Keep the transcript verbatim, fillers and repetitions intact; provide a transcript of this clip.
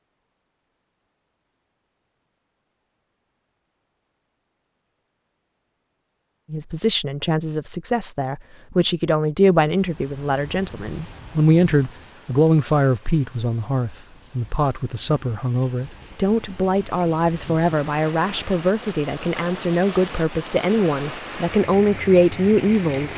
his position and chances of success there, which he could only do by an interview with the latter gentleman. When we entered, a glowing fire of peat was on the hearth, and the pot with the supper hung over it. Don't blight our lives forever by a rash perversity that can answer no good purpose to anyone, that can only create new evils.